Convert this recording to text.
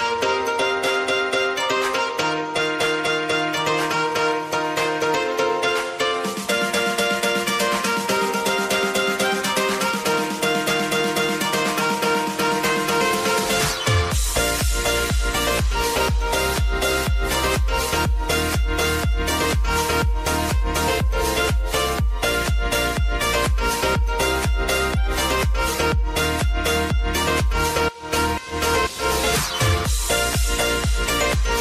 (no speech)